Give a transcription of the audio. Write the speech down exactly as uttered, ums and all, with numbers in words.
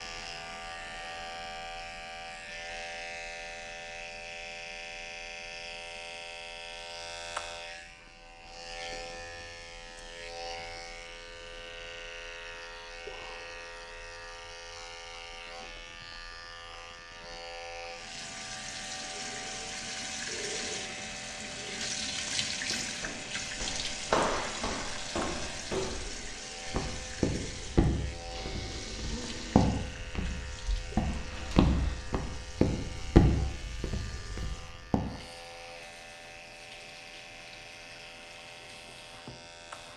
(no speech)